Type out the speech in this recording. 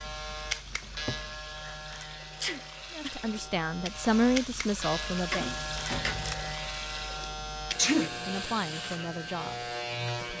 You have to understand that summary dismissal from a bank and applying for another job.